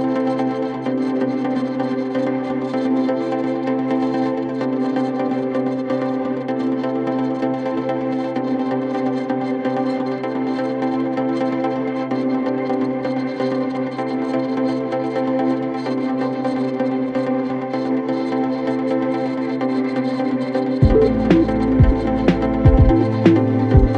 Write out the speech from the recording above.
(no speech)